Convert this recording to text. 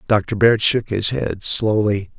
Dr. Baird shook his head slowly.